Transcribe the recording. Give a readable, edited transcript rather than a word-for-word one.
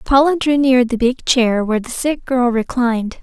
Paula drew near the big chair where the sick girl reclined.